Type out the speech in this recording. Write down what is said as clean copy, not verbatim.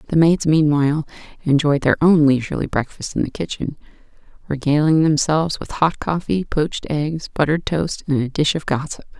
The maids, meanwhile, enjoyed their own leisurely breakfast in the kitchen, regaling themselves with hot coffee, poached eggs, buttered toast, and a dish of gossip.